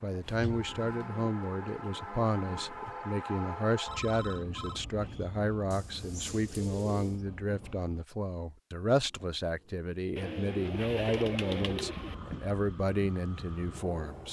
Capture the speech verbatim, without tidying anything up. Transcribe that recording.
By the time we started homeward, it was upon us, making a harsh chatter as it struck the high rocks and sweeping along the drift on the floe. The restless activity admitting no idle moments and ever budding into new forms.